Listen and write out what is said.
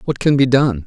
What can be done?